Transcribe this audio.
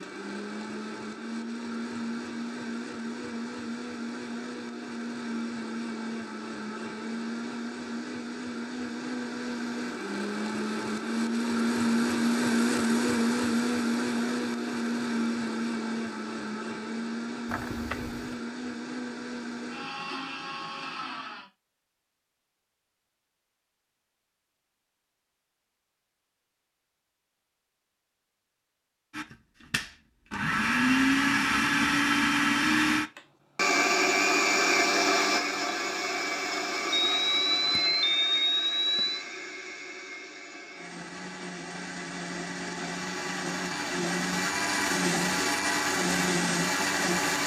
(no speech)